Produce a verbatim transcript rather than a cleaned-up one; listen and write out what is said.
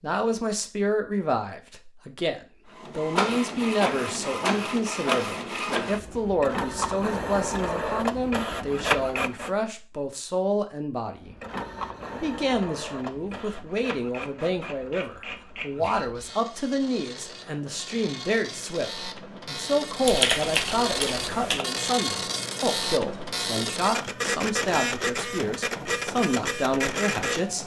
Now is my spirit revived. Again, though means be never so inconsiderable, if the Lord bestow his blessings upon them, they shall refresh both soul and body. He began this remove with wading over Banquo River. The water was up to the knees, and the stream very swift, and so cold that I thought it would have cut me in sunder. Folk killed, some shot, some stabbed with their spears, some knocked down with their hatchets,